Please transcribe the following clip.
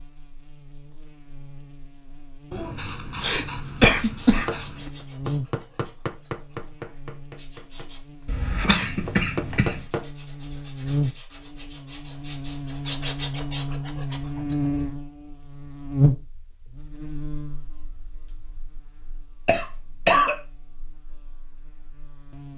(no speech)